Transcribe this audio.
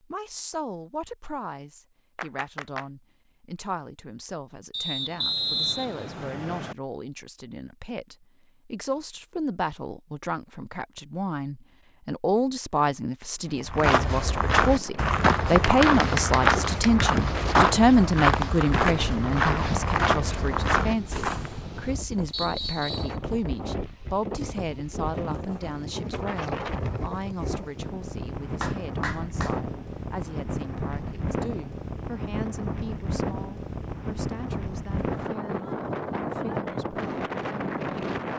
My soul, what a prize! He rattled on, entirely to himself as it turned out, for the sailors were not at all interested in a pet, exhausted from the battle or drunk from captured wine, and all despising the fastidious ways of Osterbridge Hawsey. They paid not the slightest attention, determined to make a good impression and perhaps catch Osterbridge's fancy. Chris, in his bright parakeet plumage, bobbed his head and sidled up and down the ship's rail, eyeing Osterbridge Hawsey with his head on one side, as he had seen parakeets do. Her hands and feet were small, her stature was that of a fairy, her figure was perfect.